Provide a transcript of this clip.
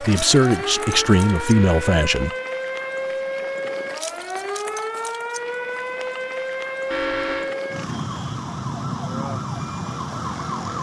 The absurd extreme of female fashion.